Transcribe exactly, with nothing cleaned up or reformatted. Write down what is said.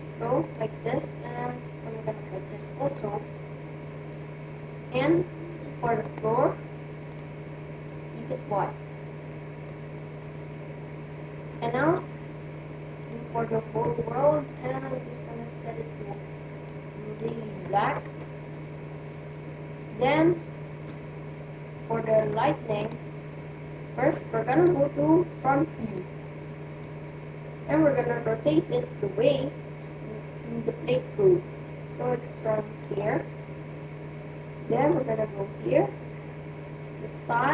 So like this, and some of them like this also. And for the floor, keep it white. And now for the whole world, and I'm just gonna set it to really black. Then for the lightning, first we're gonna go to front view, and we're gonna rotate it the way the plate goes. So it's from here. Then we're gonna go here, the side.